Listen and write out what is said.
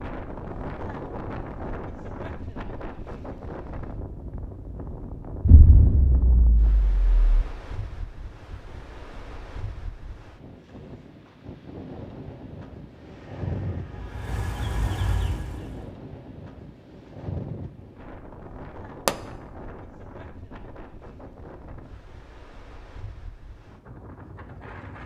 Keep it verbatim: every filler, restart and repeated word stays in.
(no speech)